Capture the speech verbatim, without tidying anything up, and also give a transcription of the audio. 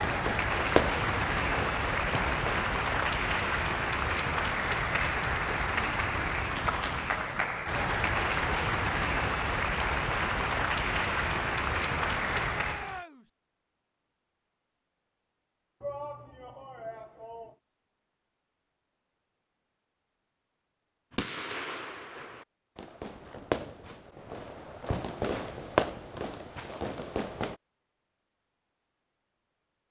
(no speech)